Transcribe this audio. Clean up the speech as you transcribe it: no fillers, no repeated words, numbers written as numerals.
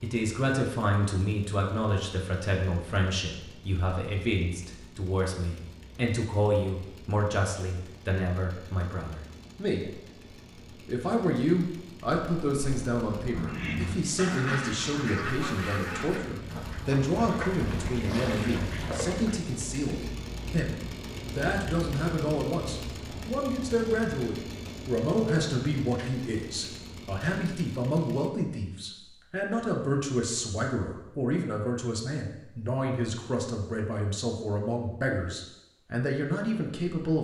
It is gratifying to me to acknowledge the fraternal friendship you have evinced towards me, and to call you, more justly than ever, my brother. Me? If I were you, I'd put those things down on paper. If he simply has to show me a patient under torture, then draw a curtain between him and me, something to conceal him. That doesn't happen all at once. One gets there gradually. Rameau has to be what he is, a happy thief among wealthy thieves, and not a virtuous swaggerer, or even a virtuous man, gnawing his crust of bread by himself or among beggars, and that you're not even capable of